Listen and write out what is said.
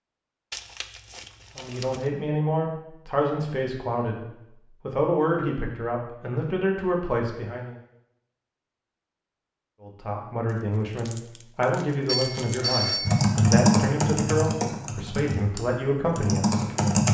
"You don't hate me any more?" Tarzan's face clouded. Without a word he picked her up and lifted her to her place behind the old top, muttered the Englishman. "I will give you the lesson of your life, and then," turning to the girl, "persuade him to let you accompany us."